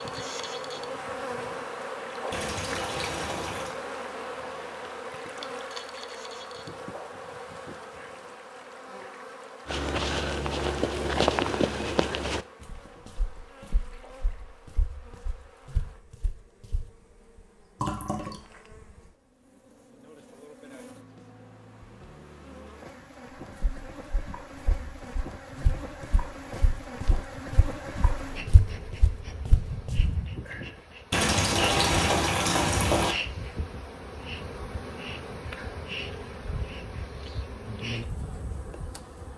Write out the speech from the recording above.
(no speech)